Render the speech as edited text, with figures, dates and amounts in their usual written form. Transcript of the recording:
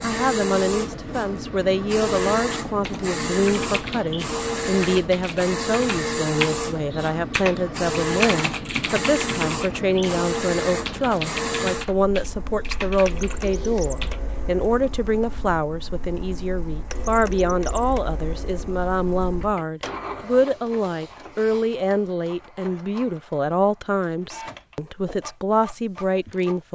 I have them on an east fence where they yield a large quantity of bloom for cutting. Indeed, they have been so useful in this way that I have planted several more, but this time for training down to an oak trellis, like the one that supports the row of bouquets d'or, in order to bring the flowers within easier reach. Far beyond all others is Madame Lombard, good alike early and late, and beautiful at all times, with its glossy bright green